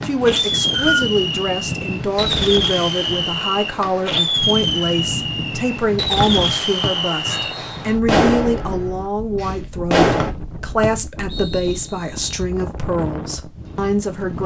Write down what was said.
She was exquisitely dressed in dark blue velvet with a high collar of point lace tapering almost to her bust and revealing a long white throat clasped at the base by a string of pearls. Lines of her